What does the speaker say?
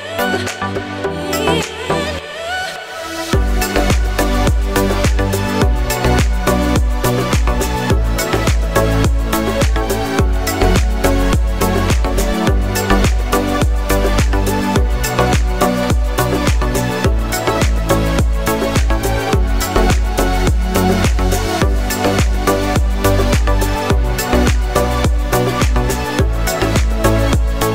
(no speech)